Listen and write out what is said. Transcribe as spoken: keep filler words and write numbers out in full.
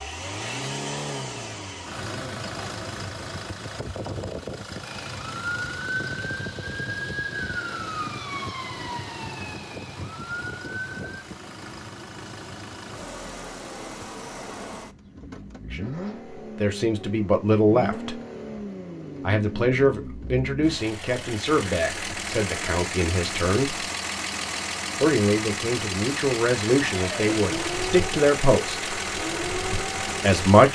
There seems to be but little left. I have the pleasure of introducing Captain Servadac, said the Count in his turn. Accordingly, they came to the mutual resolution that they would stick to their post. As much